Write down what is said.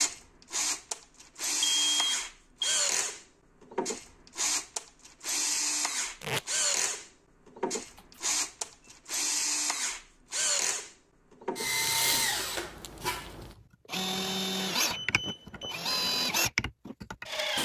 (no speech)